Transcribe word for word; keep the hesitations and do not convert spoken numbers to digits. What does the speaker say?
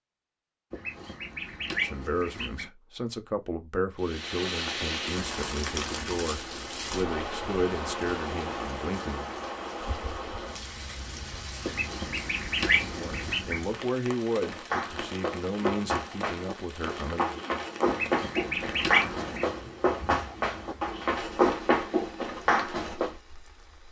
embarrassments, since a couple of barefooted children came instantly to the door, where they stood and stared at him unblinkingly. And look where he would, he perceived no means of keeping up with her unabated.